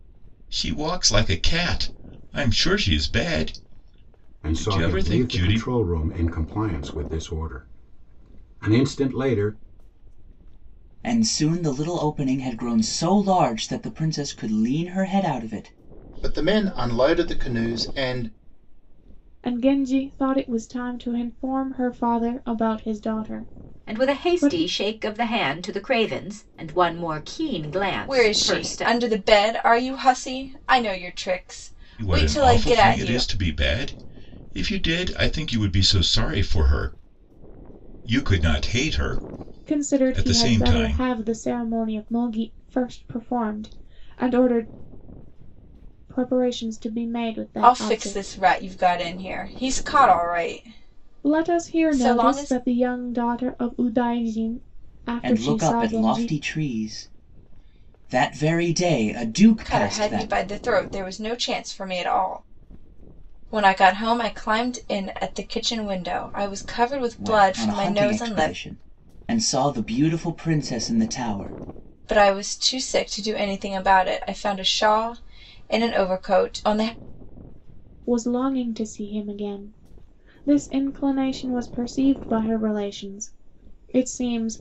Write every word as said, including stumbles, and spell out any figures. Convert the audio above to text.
She walks like a cat. I'm sure she is bad. And saw him leave the control room in compliance with this order. An instant later... And soon the little opening had grown so large that the princess could lean her head out of it. But the men unloaded the canoes and... And Genji thought it was time to inform her father about his daughter. And with a hasty but... shake of the hand to the Cravens, and one more keen glance... Where is she? Step. Under the bed, are you, hussy? I know your tricks. What Wait till I get at you. What an awful thing it is to be bad. If you did, I think you would be so sorry for her. You could not hate her. Considered At he the had same better time. have the ceremony of Mogi first performed, and ordered preparations to be made with that I'll object. fix this rat you've got in here. He's caught all right. Let us here so notice as... that the young daughter of Udaijin, after and she look saw up at Genji, lofty trees. That very day, a duke passed that... had me by the throat. There was no chance for me at all. When I got home, I climbed in at the kitchen window. I was covered with blood from my nose and lip, and saw the beautiful princess in the tower. But I was too sick to do anything about it. I found a shawl and an overcoat on the... was longing to see him again. This inclination was perceived by her relations. It seems